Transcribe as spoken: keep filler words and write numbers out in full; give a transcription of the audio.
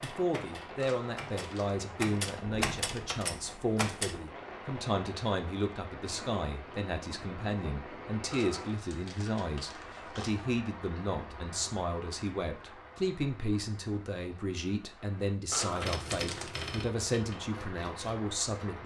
Before thee, there on that bed, lies a being that nature perchance formed for thee. From time to time he looked up at the sky, then at his companion, and tears glittered in his eyes. But he heeded them not, and smiled as he wept. Sleep in peace until day, Brigitte, and then decide our fate. Whatever sentence you pronounce, I will submit